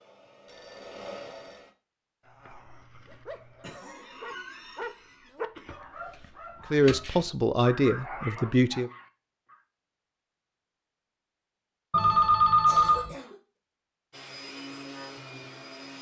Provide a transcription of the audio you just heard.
Clearest possible idea of the beauty of